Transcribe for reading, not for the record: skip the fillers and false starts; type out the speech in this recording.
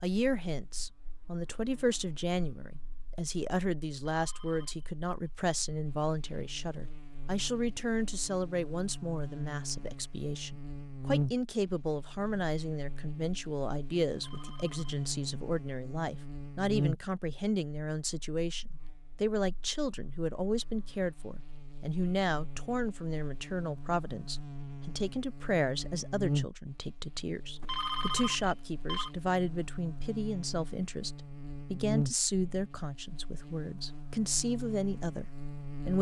A year hence, on the 21st of January, as he uttered these last words he could not repress an involuntary shudder, I shall return to celebrate once more the Mass of Expiation. Quite incapable of harmonizing their conventual ideas with the exigencies of ordinary life, not even comprehending their own situation, they were like children who had always been cared for, and who now, torn from their maternal providence, had taken to prayers as other children take to tears. The two shopkeepers, divided between pity and self-interest, began to soothe their conscience with words. Conceive of any other,